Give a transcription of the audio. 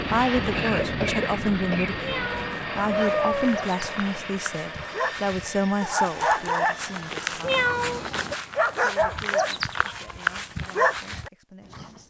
I read the verse which had often been ridiculed. I who had often blasphemously said that I would sell my soul to be able to sing this high. So what it is, she said, does that make sense? Explanations.